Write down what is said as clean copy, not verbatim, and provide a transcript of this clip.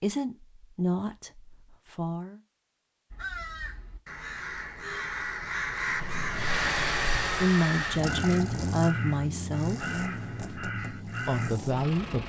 Is it not far? In my judgment of myself, of the value of